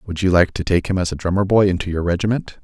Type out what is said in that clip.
Would you like to take him as a drummer boy into your regiment?